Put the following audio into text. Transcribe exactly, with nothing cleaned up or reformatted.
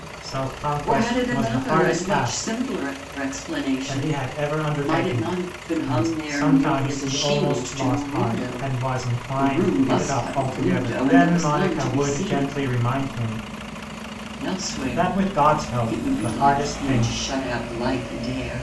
So conquest was the hardest task that he had ever undertaken, and sometimes he almost lost heart and was inclined to give it up altogether. Then Monica would gently remind him that with God's help, the hardest thing